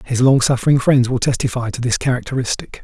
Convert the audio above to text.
His long-suffering friends will testify to this characteristic.